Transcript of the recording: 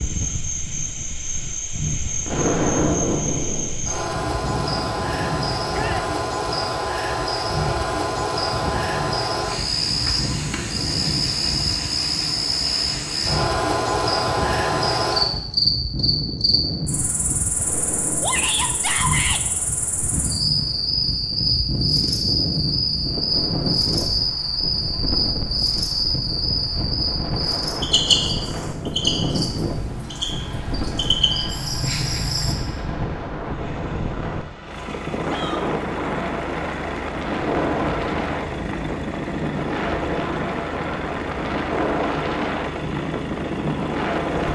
(no speech)